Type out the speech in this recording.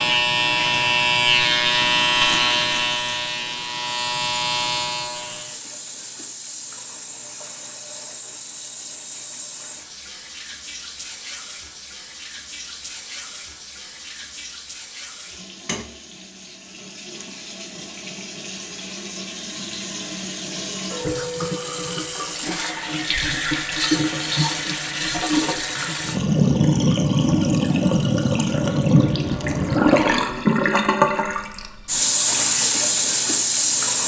(no speech)